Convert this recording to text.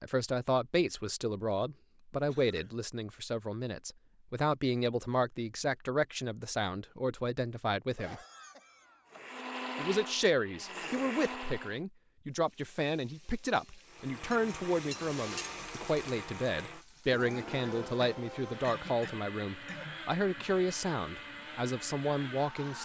At first I thought Bates was still abroad, but I waited, listening for several minutes, without being able to mark the exact direction of the sound or to identify it with him. It was at Sherry's. You were with Pickering. You dropped your fan and he picked it up, and you turned toward me for a moment, quite late to bed, bearing a candle to light me through the dark hall to my room. I heard a curious sound, as of someone walking